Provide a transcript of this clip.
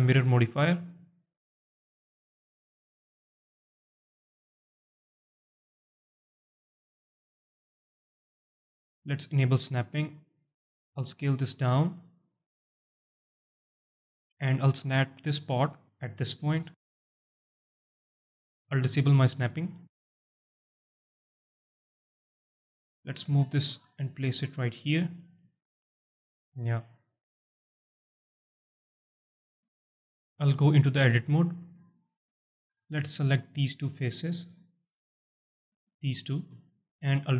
mirror modifier. Let's enable snapping. I'll scale this down and I'll snap this part at this point. I'll disable my snapping. Let's move this and place it right here. Yeah. I'll go into the edit mode. Let's select these two faces, these two, and I'll